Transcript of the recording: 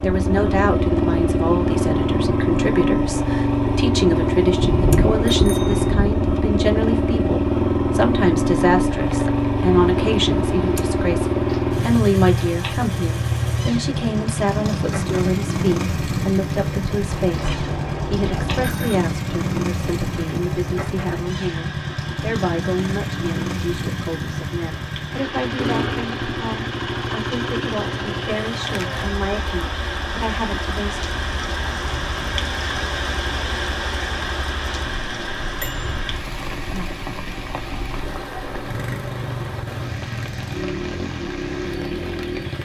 There was no doubt in the minds of all these editors and contributors, the teaching of a tradition that coalitions of this kind have been generally feeble, sometimes disastrous, and on occasions even disgraceful. "Emily, my dear, come here." Then she came and sat on a footstool at his feet and looked up into his face. He had expressly asked her for her sympathy in the business he had on hand, thereby going much nearer the usual coldness of men. "But if I do that thing, I think that you ought to be very sure on my account that I haven't erased you."